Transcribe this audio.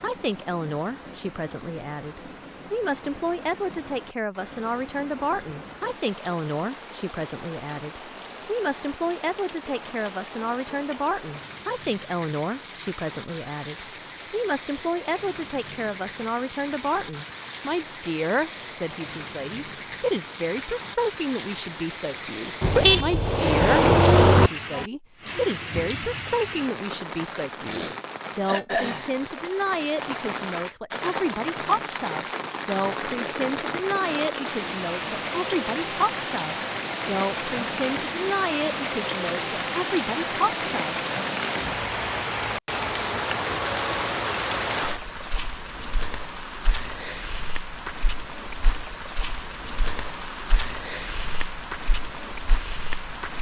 I think, Elinor," she presently added, "we must employ Edward to take care of us in our return to Barton." "I think, Elinor," she presently added, "we must employ Edward to take care of us in our return to Barton." "I think, Elinor," she presently added, "we must employ Edward to take care of us in our return to Barton." "My dear," said he to his lady, "it is very provoking that we should be so few." "My dear," said he to his lady, "it is very provoking that we should be so few." "Don't pretend to deny it, because you know it's what everybody talks of." "Don't pretend to deny it, because you know it's what everybody talks of." "Don't pretend to deny it, because you know it's what everybody talks of."